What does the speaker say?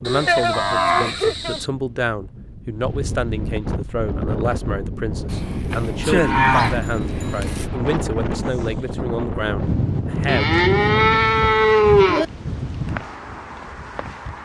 The man told about Hunt's that tumbled down, who notwithstanding came to the throne and at last married the princess, and the children clapped their hands and cried. In winter, when the snow lay glittering on the ground, a hare